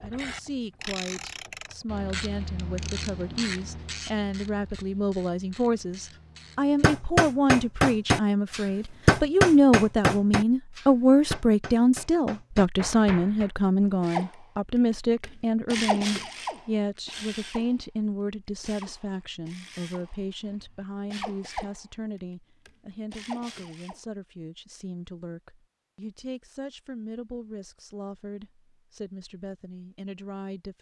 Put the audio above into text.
I don't see quite, smiled Danton with recovered ease, and rapidly mobilizing forces. I am a poor one to preach, I am afraid, but you know what that will mean. A worse breakdown still. Dr. Simon had come and gone, optimistic and urbane, yet with a faint inward dissatisfaction over a patient behind whose taciturnity a hint of mockery and subterfuge seemed to lurk. "You take such formidable risks, Lawford," said Mr. Bethany in a dry,